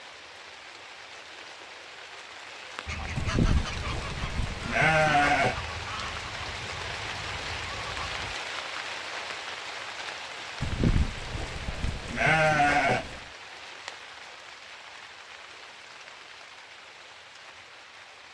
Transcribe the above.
(no speech)